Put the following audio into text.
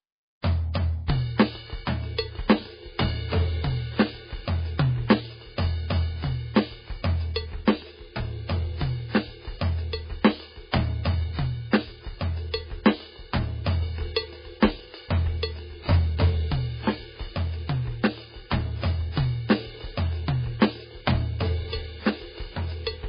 (no speech)